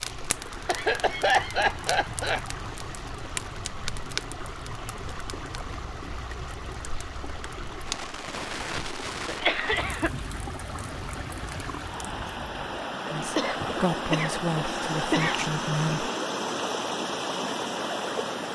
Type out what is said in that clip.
God brings wealth to the fortune of man.